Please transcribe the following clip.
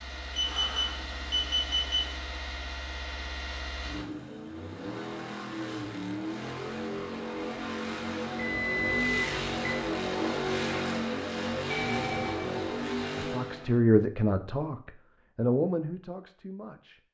Fox terrier that cannot talk, and a woman who talks too much.